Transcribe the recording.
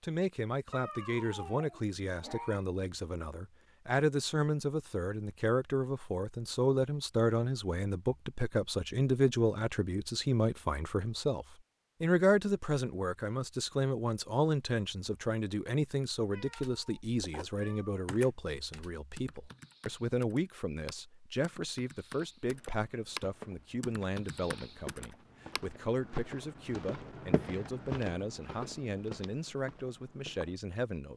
To make him, I clapped the gaiters of one ecclesiastic round the legs of another, added the sermons of a third and the character of a fourth, and so let him start on his way in the book to pick up such individual attributes as he might find for himself. In regard to the present work, I must disclaim at once all intentions of trying to do anything so ridiculously easy as writing about a real place and real people. Within a week from this, Jeff received the first big packet of stuff from the Cuban Land Development Company, with colored pictures of Cuba, and fields of bananas, and haciendas, and insurrectos with machetes, and heaven knows